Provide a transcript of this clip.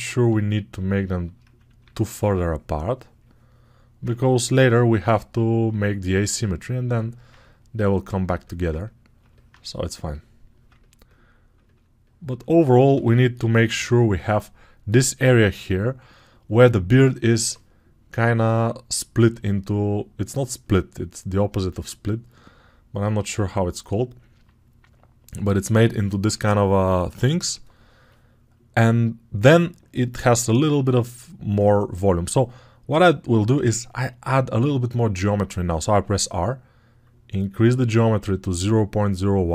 sure we need to make them too further apart, because later we have to make the asymmetry and then they will come back together, so it's fine. But overall we need to make sure we have this area here where the beard is kinda split into, it's not split, it's the opposite of split, but I'm not sure how it's called. But it's made into this kind of things, and then it has a little bit of more volume. So what I will do is I add a little bit more geometry now. So I press R, increase the geometry to 0.01.